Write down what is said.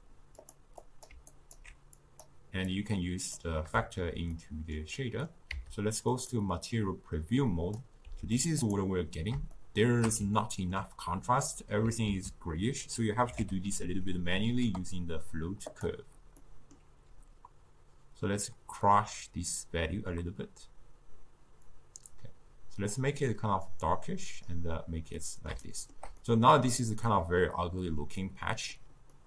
And you can use the factor into the shader. So let's go to material preview mode. So this is what we're getting. There's not enough contrast. Everything is grayish. So you have to do this a little bit manually using the float curve. So let's crush this value a little bit. Okay. So let's make it kind of darkish and make it like this. So now this is a kind of very ugly looking patch.